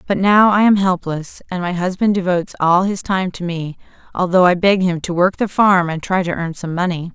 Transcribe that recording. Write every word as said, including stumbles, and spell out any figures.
But now I am helpless, and my husband devotes all his time to me, although I beg him to work the farm and try to earn some money.